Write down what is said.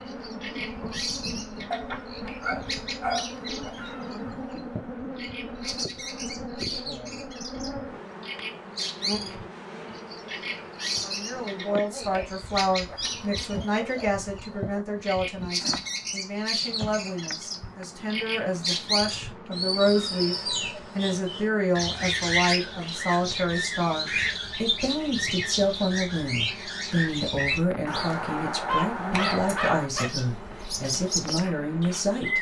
Nearly boiled starch or flour mixed with nitric acid to prevent their gelatinizing, a vanishing loveliness, as tender as the flesh of the rose leaf and as ethereal as the light of a solitary star. It balanced itself on the limb, leaning over and cocking its bright bead-like eyes at him, as if admiring the sight.